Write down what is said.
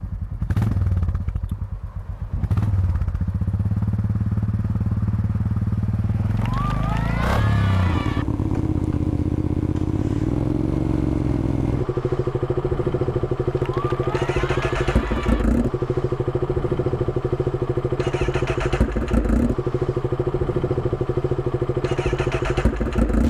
(no speech)